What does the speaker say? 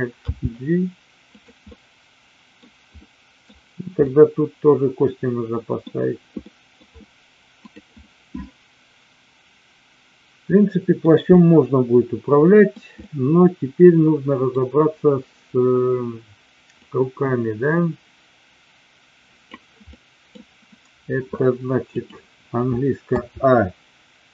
2. Тогда тут тоже кости нужно поставить. В принципе, плащом можно будет управлять, но теперь нужно разобраться с руками, да? Это значит английское А